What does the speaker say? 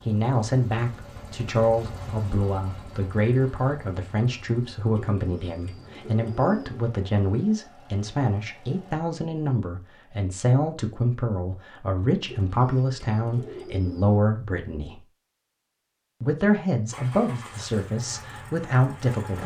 He now sent back to Charles of Blois the greater part of the French troops who accompanied him, and embarked with the Genoese and Spanish, 8,000 in number, and sailed to Quimperle, a rich and populous town in Lower Brittany. With their heads above the surface, without difficulty,